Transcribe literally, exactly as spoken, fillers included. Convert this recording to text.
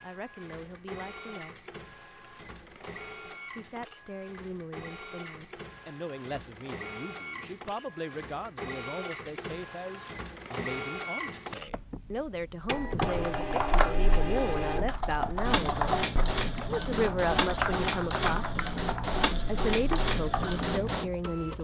I reckon, though, he'll be like the rest." He sat staring gloomily into the night. "And knowing less of me than you do, she probably regards me as almost as safe as a maiden ought, say." "No, they're to home, 'cause they was a-fixin' to leave the mill when I left 'bout an hour ago. Was the river up much when you come across?" As the native spoke he was still peering uneasily